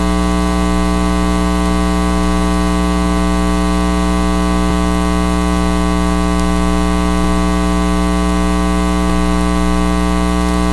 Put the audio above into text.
(no speech)